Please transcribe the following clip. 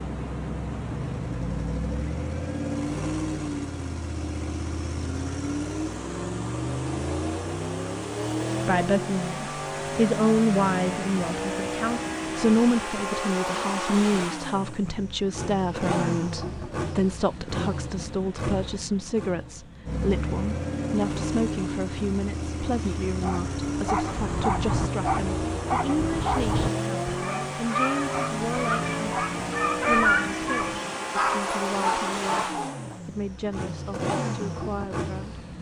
By Buckingham, his own wise and well-tempered counsel. Sir Norman favoured him with a half-amused, half-contemptuous stare for a moment, then stopped at Huckster's stall to purchase some cigarettes, lit one, and after smoking for a few minutes, pleasantly remarked, as if thought had just struck him, "The English nation, and James's warlike country, were not inferior to the Welsh and Wales. It made generous offers to acquire the ground.